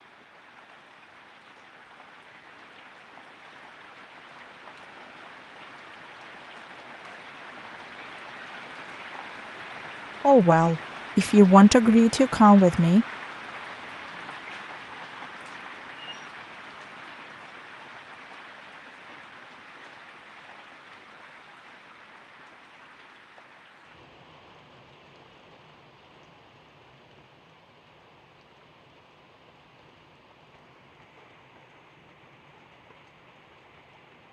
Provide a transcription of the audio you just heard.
Oh well, if you won't agree to come with me,